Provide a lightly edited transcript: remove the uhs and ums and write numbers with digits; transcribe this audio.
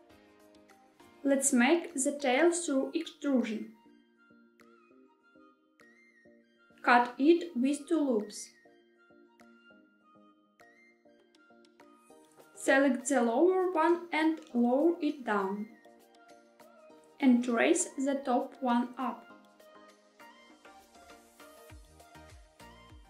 Let's make the tail through extrusion. Cut it with 2 loops. Select the lower one and lower it down. And raise the top one up.